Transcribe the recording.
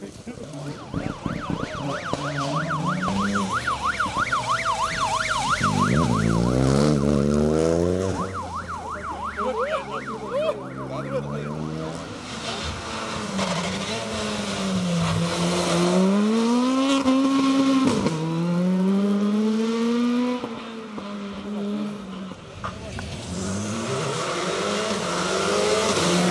(no speech)